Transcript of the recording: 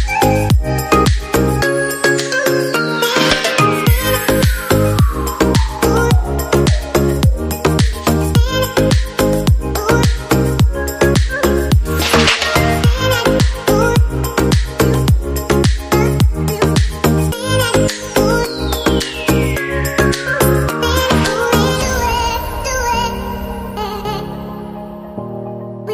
(no speech)